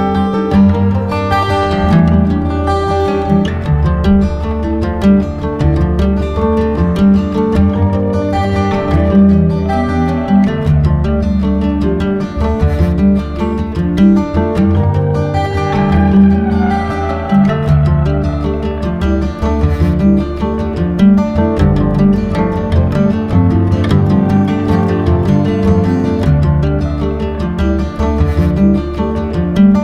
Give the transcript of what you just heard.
(no speech)